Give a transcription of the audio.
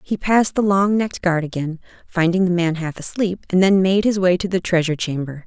He passed the long-necked guard again, finding the man half asleep, and then made his way to the treasure chamber.